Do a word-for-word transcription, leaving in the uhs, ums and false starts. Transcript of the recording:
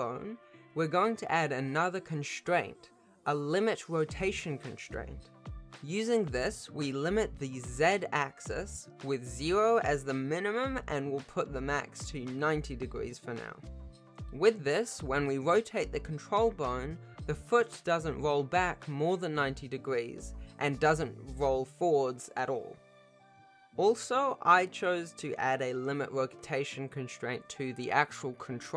phone, we're going to add another constraint, a limit rotation constraint. Using this, we limit the z-axis with zero as the minimum and we'll put the max to ninety degrees for now. With this, when we rotate the control bone, the foot doesn't roll back more than ninety degrees and doesn't roll forwards at all. Also, I chose to add a limit rotation constraint to the actual control